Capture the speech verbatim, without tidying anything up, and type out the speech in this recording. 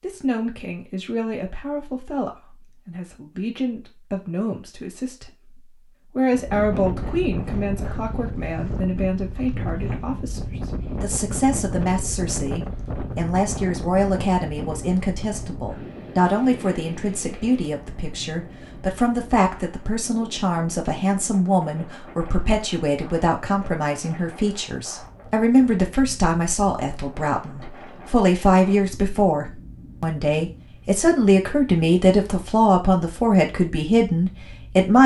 This Gnome King is really a powerful fellow and has a legion of gnomes to assist him, whereas our bold queen commands a clockwork man and a band of faint-hearted officers. The success of the Mastercy in last year's Royal Academy was incontestable, not only for the intrinsic beauty of the picture, but from the fact that the personal charms of a handsome woman were perpetuated without compromising her features. I remembered the first time I saw Ethel Broughton, fully five years before. One day, it suddenly occurred to me that if the flaw upon the forehead could be hidden, it might